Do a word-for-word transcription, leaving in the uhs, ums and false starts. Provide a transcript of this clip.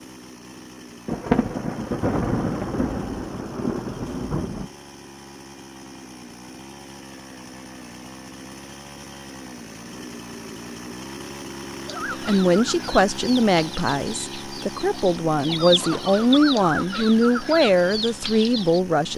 And when she questioned the magpies, the crippled one was the only one who knew where the three bulrushes